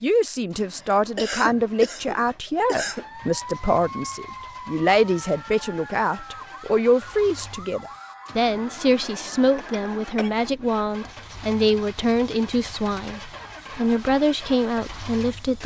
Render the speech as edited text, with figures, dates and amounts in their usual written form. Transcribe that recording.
You seem to have started a kind of lecture out here, Mr. Pardon said. You ladies had better look out, or you'll freeze together. Then Circe smote them with her magic wand, and they were turned into swine. And her brothers came out and lifted